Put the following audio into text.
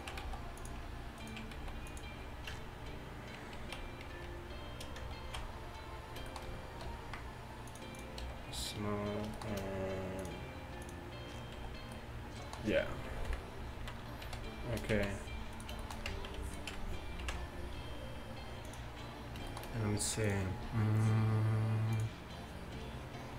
Yeah. Okay. Let me see.